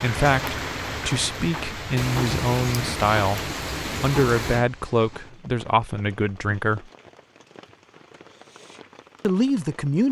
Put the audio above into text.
In fact, to speak in his own style, under a bad cloak, there's often a good drinker. To leave the community.